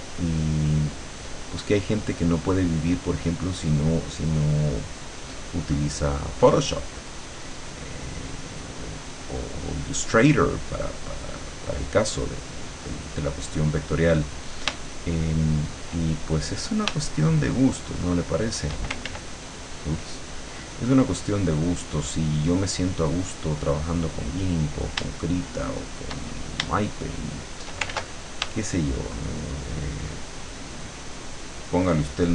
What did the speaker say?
pues que hay gente que no puede vivir, por ejemplo, si no utiliza Photoshop o Illustrator para el caso de la cuestión vectorial. Y pues es una cuestión de gustos, ¿no le parece? Es una cuestión de gustos. Si yo me siento a gusto trabajando con GIMP o con Krita o con MyPaint, qué sé yo, póngale usted